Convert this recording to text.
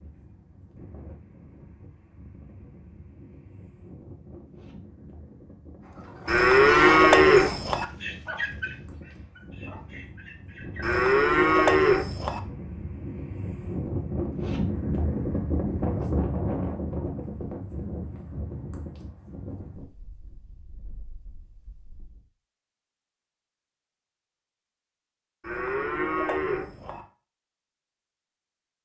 (no speech)